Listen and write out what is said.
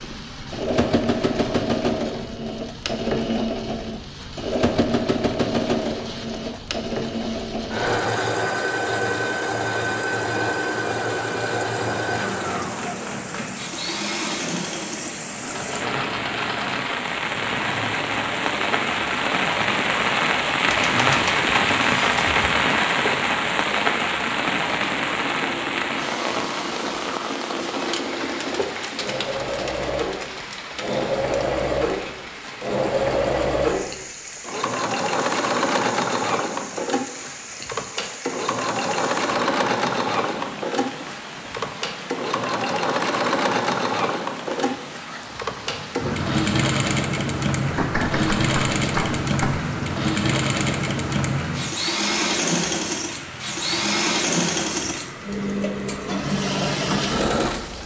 (no speech)